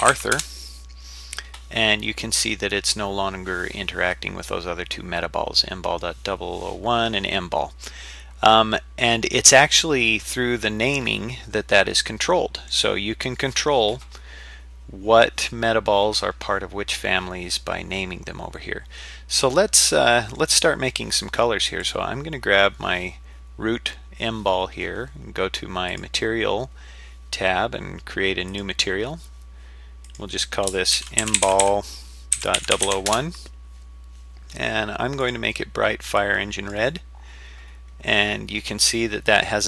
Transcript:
Arthur, and you can see that it's no longer interacting with those other two metaballs, mball.001 and mball. And it's actually through the naming that is controlled. So you can control what metaballs are part of which families by naming them over here. So let's start making some colors here. So I'm going to grab my root mball here and go to my material tab and create a new material. We'll just call this mball.001, and I'm going to make it bright fire engine red, and you can see that has